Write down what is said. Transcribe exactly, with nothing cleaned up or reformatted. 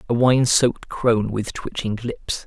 a wine-soaked crone with twitching lips.